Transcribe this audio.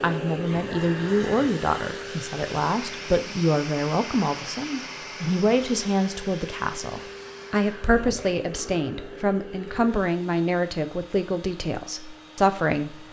I have never met either you or your daughter," he said at last, "but you are very welcome all the same." And he waved his hands toward the castle. I have purposely abstained from encumbering my narrative with legal details, suffering,